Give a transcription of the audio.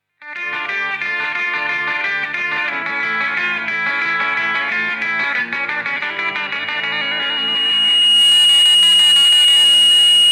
(no speech)